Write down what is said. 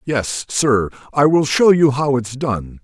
Yes, sir, I will show you how it's done.